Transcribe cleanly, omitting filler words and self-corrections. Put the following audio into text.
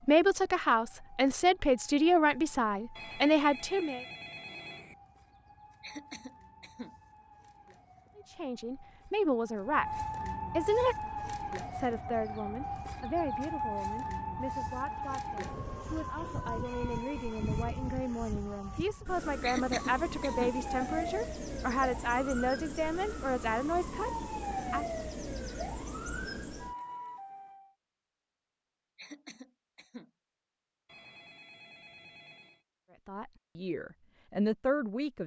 Mabel took a house, and Sid paid studio rent beside, and they had 2 maids. Changing, Mabel was a wreck. Isn't it said a third woman, a very beautiful woman, Mrs. Watson, who was also idling and reading in the white and gray morning room. Do you suppose my grandmother ever took her baby's temperature, or had its eyes and nose examined, or its adenoids cut? Thought. Year, and the 3rd week of